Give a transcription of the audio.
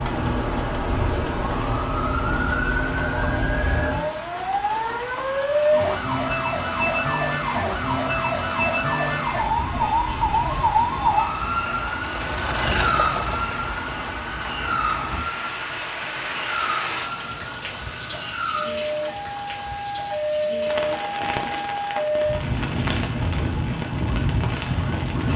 (no speech)